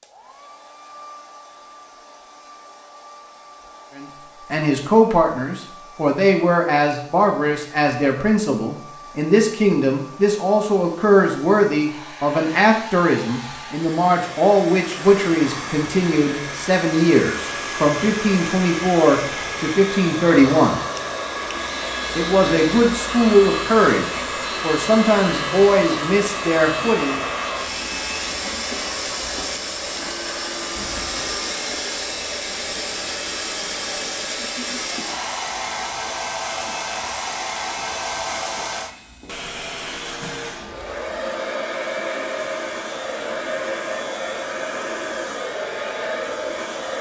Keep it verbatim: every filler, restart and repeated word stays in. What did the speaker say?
and his co-partners, for they were as barbarous as their principal, in this kingdom this also occurs worthy of an aphorism in the march, all which butcheries continued seven years, from fifteen twenty-four to fifteen thirty-one. It was a good school of courage, for sometimes boys missed their footing